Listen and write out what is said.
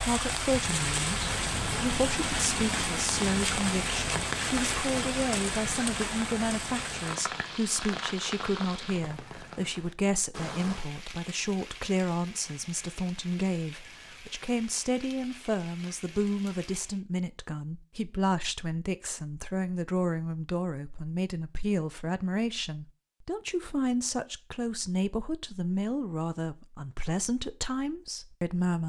Margaret thought a moment, and before she could speak with slow conviction, he was called away by some of the eager manufacturers whose speeches she could not hear, though she would guess at their import by the short, clear answers Mr. Thornton gave, which came steady and firm as the boom of a distant minute-gun. He blushed when Dixon, throwing the drawing-room door open, made an appeal for admiration. "Don't you find such close neighbourhood to the mill rather unpleasant at times?" Fred murmured.